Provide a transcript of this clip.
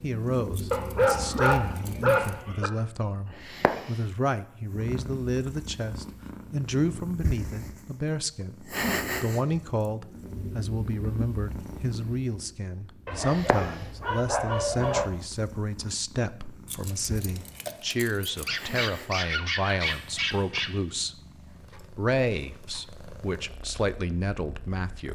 He arose and sustaining the infant with his left arm. With his right, he raised the lid of the chest and drew from beneath it a bearskin, the one he called, as will be remembered, his real skin. Sometimes less than a century separates a steppe from a city. Cheers of terrifying violence broke loose. Raves, which slightly nettled Matthew.